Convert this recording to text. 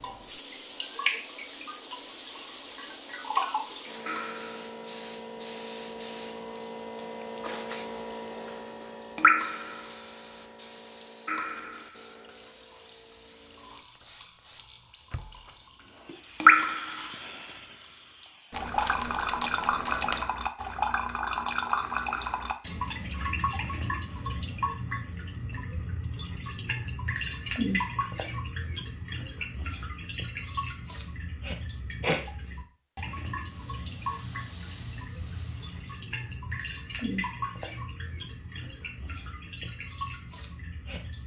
(no speech)